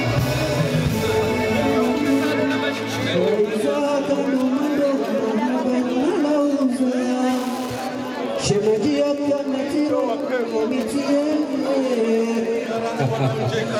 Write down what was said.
(no speech)